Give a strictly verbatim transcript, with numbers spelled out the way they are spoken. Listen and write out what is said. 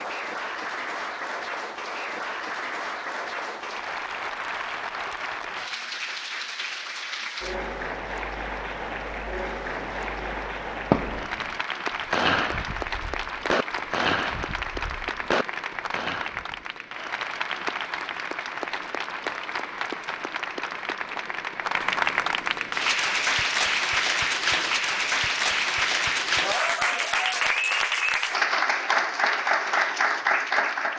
(no speech)